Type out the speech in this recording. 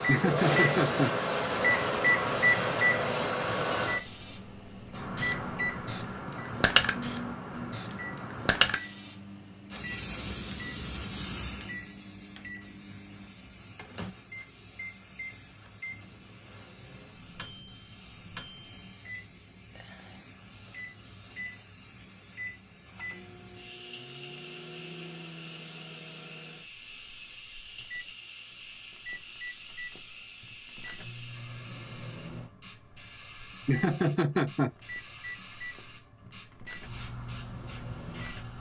(no speech)